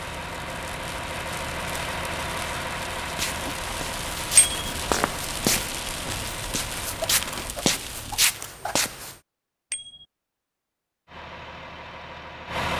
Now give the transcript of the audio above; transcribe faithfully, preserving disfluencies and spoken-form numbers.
(no speech)